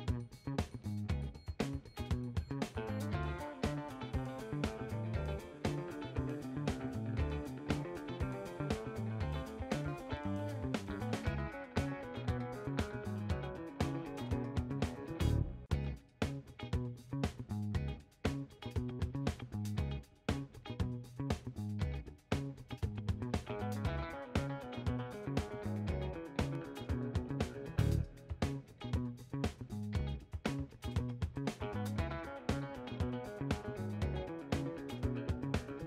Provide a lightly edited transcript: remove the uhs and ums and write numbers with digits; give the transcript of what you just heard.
(no speech)